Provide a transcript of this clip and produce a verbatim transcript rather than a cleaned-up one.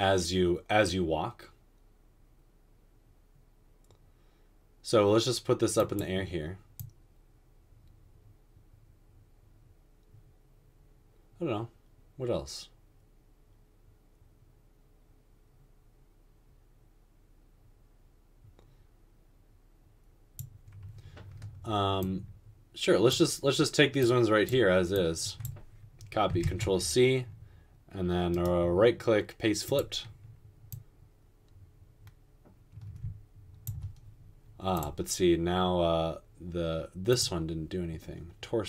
as you as you walk. So let's just put this up in the air here. I don't know. What else? Um, sure. Let's just let's just take these ones right here as is. Copy. Control C, and then uh, right click, paste flipped. Ah, but see now uh, the this one didn't do anything. Torso.